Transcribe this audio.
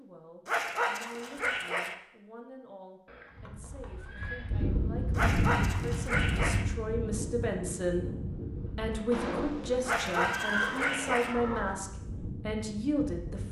Well, now look at me, one and all, and say if you think I am likely to personally destroy Mr. Benson. And with a quick gesture, I threw aside my mask and yielded the